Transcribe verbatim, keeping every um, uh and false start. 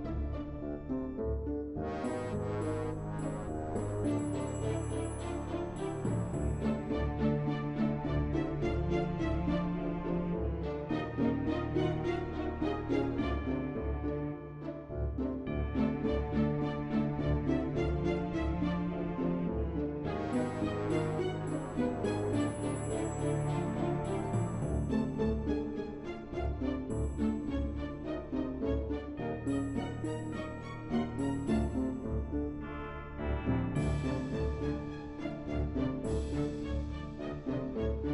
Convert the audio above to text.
(no speech)